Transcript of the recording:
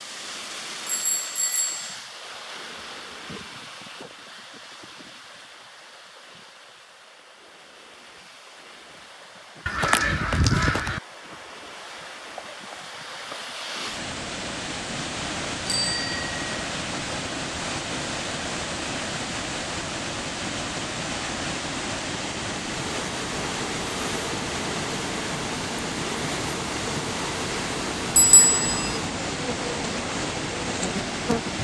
(no speech)